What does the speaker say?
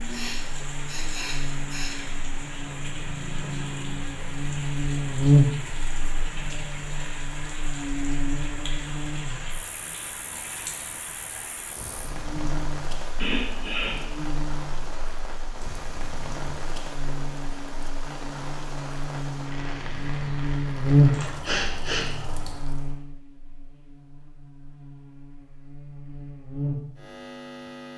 (no speech)